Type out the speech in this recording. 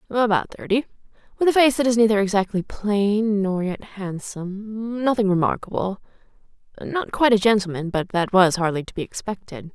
About 30. With a face that is neither exactly plain nor yet handsome. Nothing remarkable. Not quite a gentleman, but that was hardly to be expected.